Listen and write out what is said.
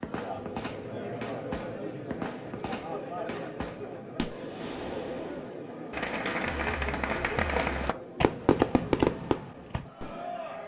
(no speech)